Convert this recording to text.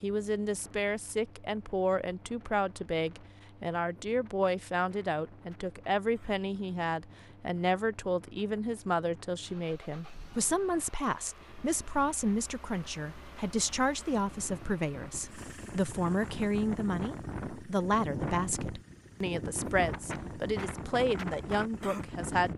He was in despair, sick and poor, and too proud to beg, and our dear boy found it out, and took every penny he had, and never told even his mother till she made him. For some months past, Miss Pross and Mr. Cruncher had discharged the office of purveyors, the former carrying the money, the latter the basket. Of the spreads, but it is plain that young Brooke has had